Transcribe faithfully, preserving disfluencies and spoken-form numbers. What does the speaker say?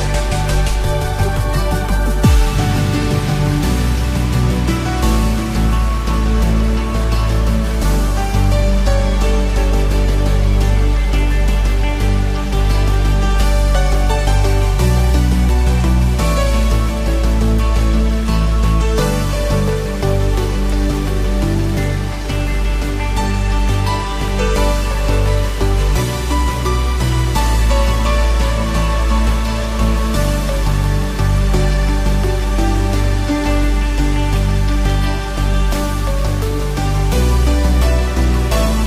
(no speech)